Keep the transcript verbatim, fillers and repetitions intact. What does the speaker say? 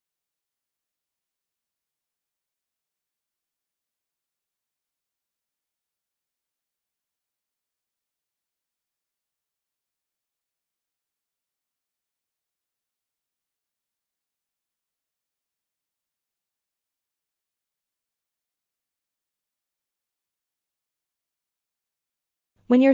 When you're